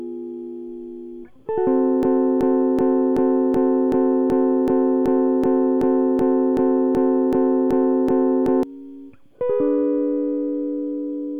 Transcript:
(no speech)